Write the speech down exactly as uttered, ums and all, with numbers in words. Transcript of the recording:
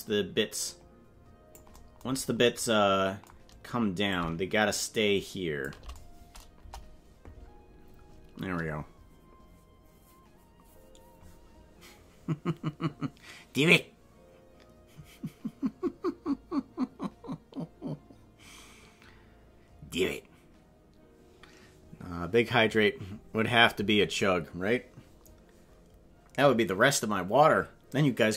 the bits, once the bits uh, come down, they gotta stay here. There we go. Do it. Do it. Uh, big hydrate would have to be a chug, right? That would be the rest of my water. Then you guys